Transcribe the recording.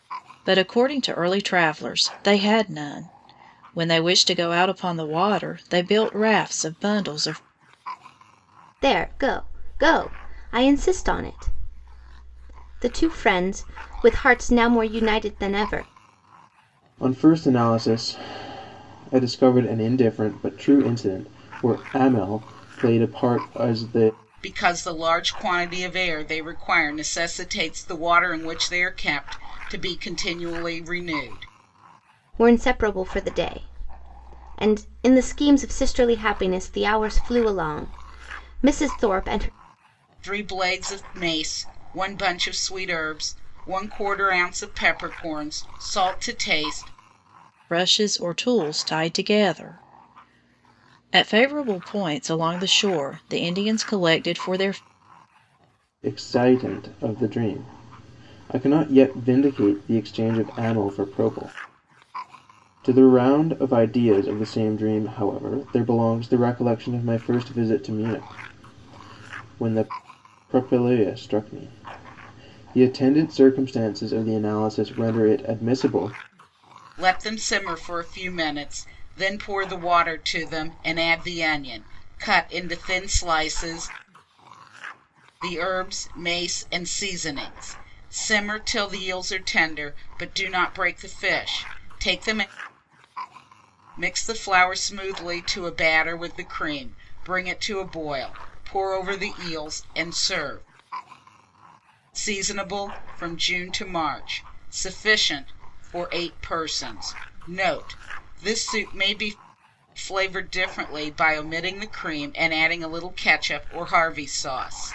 But according to early travelers, they had none. When they wished to go out upon the water, they built rafts of bundles of There, go, go! I insist on it. The two friends, with hearts now more united than ever. On first analysis, I discovered an indifferent but true incident where Amel played a part as because the large quantity of air they require necessitates the water in which they are kept to be continually renewed. Were inseparable for the day. And in the schemes of sisterly happiness the hours flew along. Mrs. Thorpe and her 3 blades of mace, 1 bunch of sweet herbs, 1/4 ounce of peppercorns, salt to taste, brushes or tools tied together. At favorable points along the shore, the Indians collected for their excitant of the dream. I cannot yet vindicate the exchange of ammo for propyl. To the round of ideas of the same dream, however, there belongs the recollection of my first visit to Munich, when the propylaea struck me. The attendant circumstances of the analysis render it admissible. Let them simmer for a few minutes, then pour the water to them and add the onion, cut into thin slices, the herbs, mace, and seasonings. Simmer till the eels are tender, but do not break the fish. Take them in. Mix the flour smoothly to a batter with the cream. Bring it to a boil. Pour over the eels and serve. Seasonable from June to March. Sufficient for 8 persons. Note: this soup may be flavored differently by omitting the cream and adding a little ketchup or Harvey's sauce.